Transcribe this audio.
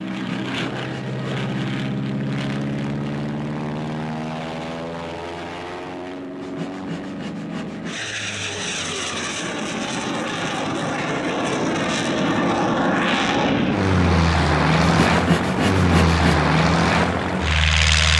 (no speech)